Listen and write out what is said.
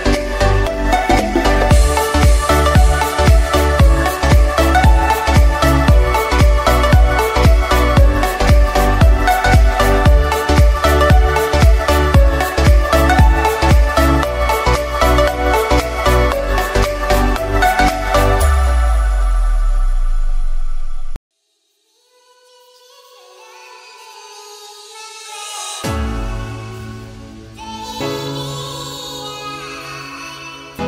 (no speech)